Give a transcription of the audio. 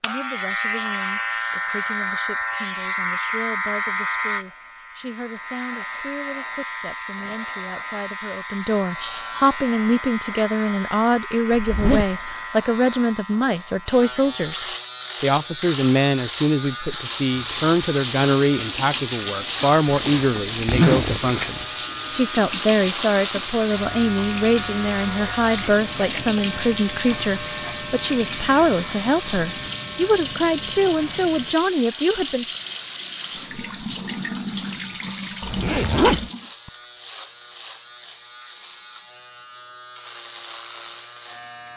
Amid the rush of the wind, the creaking of the ship's timbers, and the shrill buzz of the screw, she heard a sound of queer little footsteps in the entry outside of her open door, hopping and leaping together in an odd, irregular way, like a regiment of mice or toy soldiers. The officers and men, as soon as we put to sea, turn to their gunnery and tactical work far more eagerly than they go to functions. She felt very sorry for poor little Amy, raging there in her high berth like some imprisoned creature, but she was powerless to help her. You would have cried too, and so would Johnny if you had been...